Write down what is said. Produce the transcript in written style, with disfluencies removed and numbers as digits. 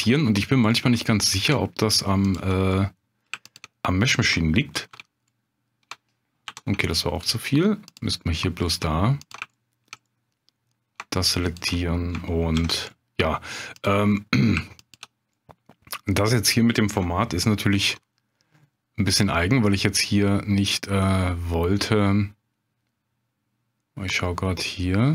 existieren und ich bin manchmal nicht ganz sicher, ob das am Mesh Machine liegt. Okay, das war auch zu viel. Müssten wir hier bloß da das selektieren und ja, das jetzt hier mit dem Format ist natürlich ein bisschen eigen, weil ich jetzt hier nicht wollte. Ich schaue gerade hier.